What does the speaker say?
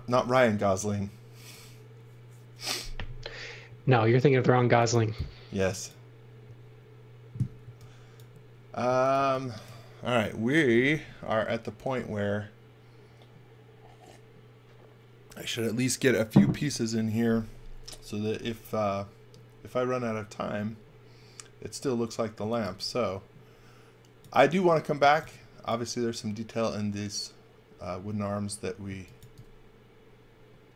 Not Ryan Gosling. No, you're thinking of the wrong Gosling. Yes. All right, we are at the point where I should at least get a few pieces in here so that if I run out of time, it still looks like the lamp. So I do want to come back. Obviously, there's some detail in these wooden arms that we